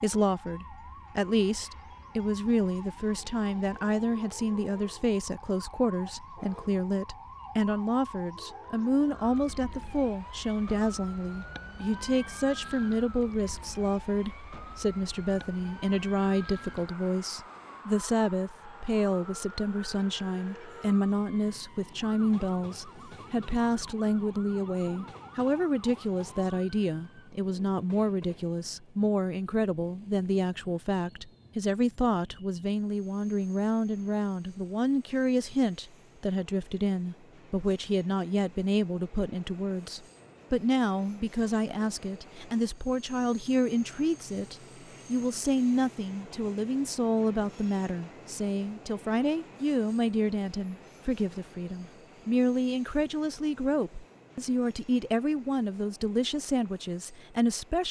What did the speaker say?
is Lawford. At least, it was really the first time that either had seen the other's face at close quarters and clear lit. And on Lawford's, a moon almost at the full shone dazzlingly. "You take such formidable risks, Lawford," said Mr. Bethany in a dry, difficult voice. The Sabbath, pale with September sunshine and monotonous with chiming bells, had passed languidly away. However ridiculous that idea, it was not more ridiculous, more incredible than the actual fact. His every thought was vainly wandering round and round the one curious hint that had drifted in, but which he had not yet been able to put into words. "But now, because I ask it, and this poor child here entreats it, you will say nothing to a living soul about the matter. Say, till Friday? You, my dear Danton, forgive the freedom. Merely incredulously grope, as you are to eat every one of those delicious sandwiches, and especially